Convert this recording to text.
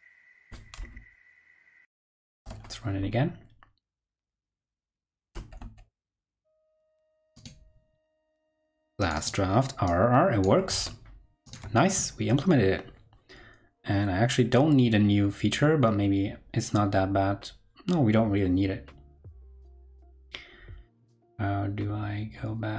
Let's run it again. Last draft RRR, it works. Nice, we implemented it. And I actually don't need a new feature, but maybe it's not that bad. No, we don't really need it. How do I go back?